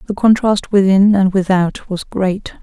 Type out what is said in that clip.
The contrast within and without was great.